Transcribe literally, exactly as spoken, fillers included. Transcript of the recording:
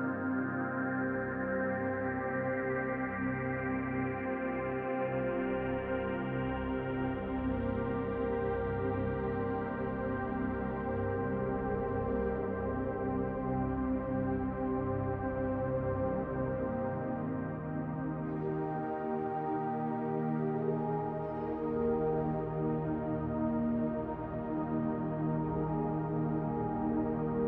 (no speech)